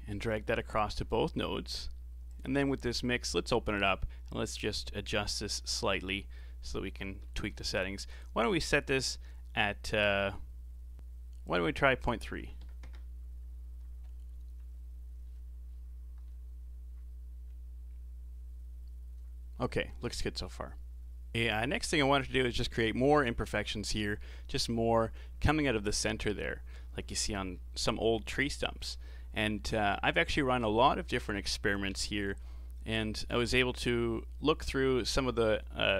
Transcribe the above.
and drag that across to both nodes. And then with this mix, let's open it up and let's just adjust this slightly so that we can tweak the settings. Why don't we set this at, why don't we try 0.3? Okay, looks good so far. Next thing I wanted to do is just create more imperfections here, just more coming out of the center there, like you see on some old tree stumps. And I've actually run a lot of different experiments here, and I was able to look through some of the